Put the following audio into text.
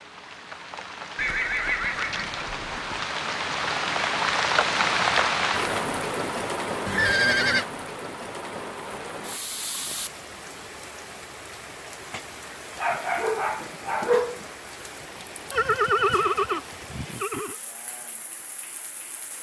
(no speech)